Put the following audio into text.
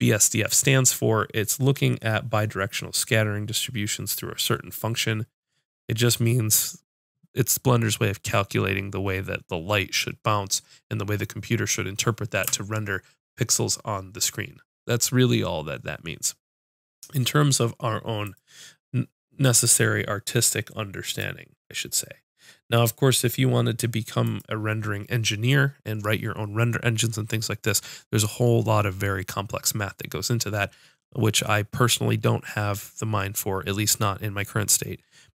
BSDF stands for. It's looking at bidirectional scattering distributions through a certain function. It just means it's Blender's way of calculating the way that the light should bounce and the way the computer should interpret that to render pixels on the screen. That's really all that means. In terms of our own necessary artistic understanding, I should say. Now, of course, if you wanted to become a rendering engineer and write your own render engines and things like this, there's a whole lot of very complex math that goes into that, which I personally don't have the mind for, at least not in my current state.